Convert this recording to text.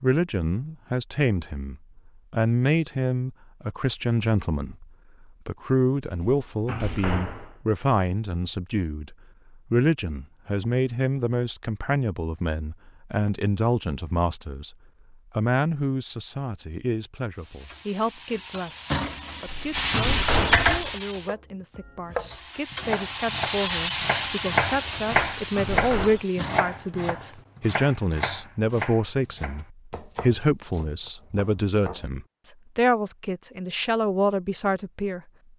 Religion has tamed him, and made him a Christian gentleman. The crude and willful have been refined and subdued. Religion has made him the most companionable of men and indulgent of masters, a man whose society is pleasurable. He helped Kit dress, but Kit's clothes were still a little wet in the thick parts. Kit played his cats for her, because Cat said it made her all wriggly inside to do it. His gentleness never forsakes him. His hopefulness never deserts him. There was Kit in the shallow water beside the pier,